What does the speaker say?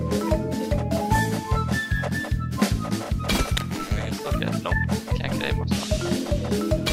(no speech)